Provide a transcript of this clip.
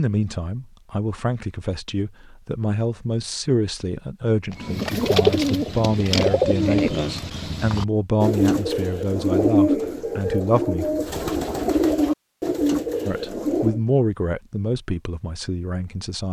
In the meantime, I will frankly confess to you that my health most seriously and urgently requires the balmy air of dear neighbours, and the more balmy atmosphere of those I love, and who love me. With more regret than most people of my silly rank in society,